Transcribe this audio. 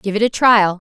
Give it a trial.